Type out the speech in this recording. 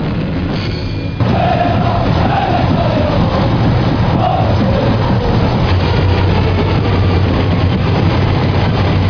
(no speech)